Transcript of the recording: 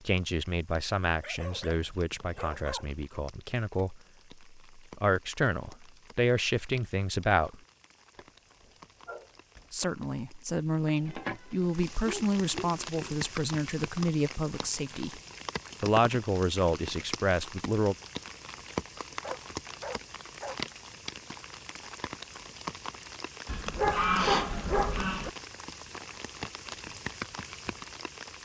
Changes made by some actions, those which by contrast may be called mechanical, are external. They are shifting things about. Certainly, said Merlin. You will be personally responsible for this prisoner to the Committee of Public Safety. The logical result is expressed with literal...